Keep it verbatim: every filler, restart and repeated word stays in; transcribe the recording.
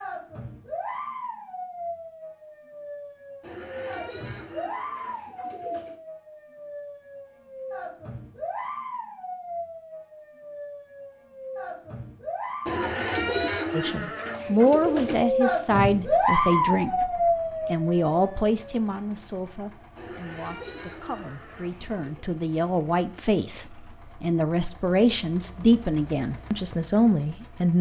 Moore was at his side with a drink, and we all placed him on the sofa and watched the color return to the yellow-white face and the respirations deepen again. Consciousness only, and